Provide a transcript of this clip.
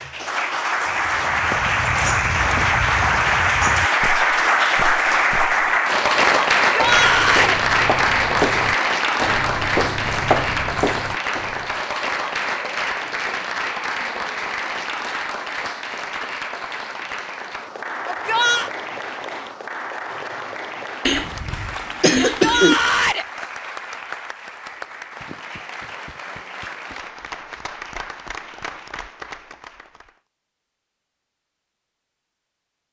(no speech)